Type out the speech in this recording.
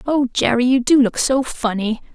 Oh, Jerry, you do look so funny.